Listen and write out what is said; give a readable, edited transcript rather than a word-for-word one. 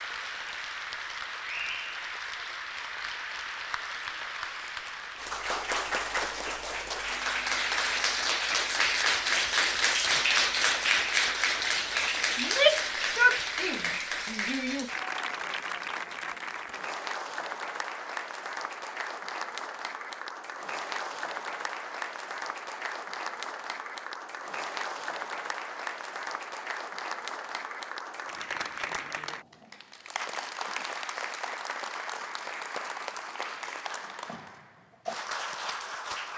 Mr. King, do you...